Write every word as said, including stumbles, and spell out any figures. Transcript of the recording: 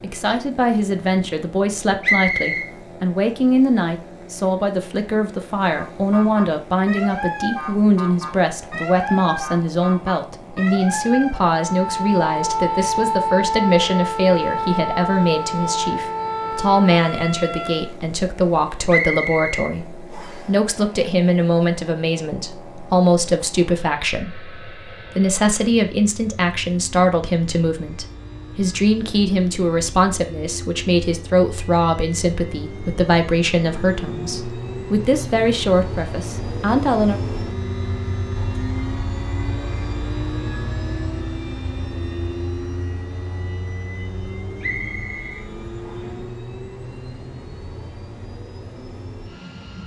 Excited by his adventure, the boy slept lightly, and waking in the night, saw by the flicker of the fire Onawandah binding up a deep wound in his breast with wet moss and his own belt. In the ensuing pause, Noakes realized that this was the first admission of failure he had ever made to his chief. A tall man entered the gate and took the walk toward the laboratory. Noakes looked at him in a moment of amazement, almost of stupefaction. The necessity of instant action startled him to movement. His dream keyed him to a responsiveness which made his throat throb in sympathy with the vibration of her tones. With this very short preface, Aunt Eleanor